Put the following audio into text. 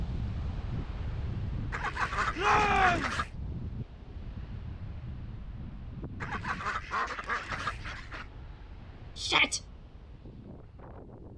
Shit!